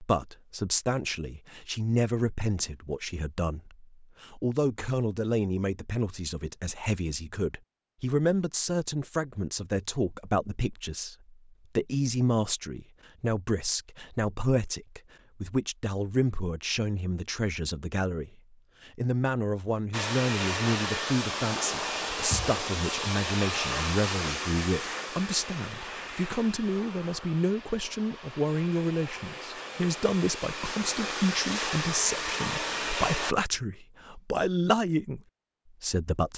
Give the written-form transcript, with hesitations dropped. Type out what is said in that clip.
But, substantially, she never repented what she had done. Although Colonel Delaney made the penalties of it as heavy as he could, he remembered certain fragments of their talk about the pictures. The easy mastery, now brisk, now poetic, with which Dalrymple had shown him the treasures of the gallery, in the manner of one whose learning is merely the food of fancy, the stuff in which imagination and revelry grew rich. Understand, if you come to me, there must be no question of worrying your relations. He has done this by constant intrigue and deception, by flattery, by lying, said the butler.